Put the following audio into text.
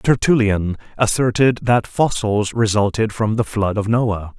Tertullian asserted that fossils resulted from the flood of Noah.